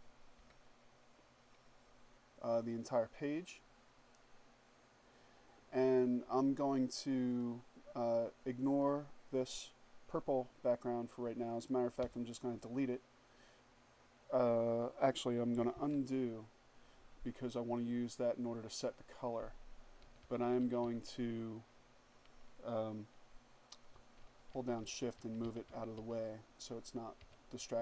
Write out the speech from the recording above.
the entire page. And I'm going to ignore this purple background for right now. As a matter of fact, I'm just going to delete it. Actually, I'm going to undo because I want to use that in order to set the color. But I am going to hold down Shift and move it out of the way so it's not distracting.